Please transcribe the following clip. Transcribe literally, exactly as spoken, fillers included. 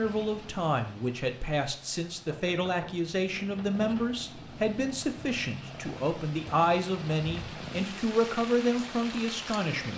interval of time which had passed since the fatal accusation of the members, had been sufficient to open the eyes of many, and to recover them from the astonishment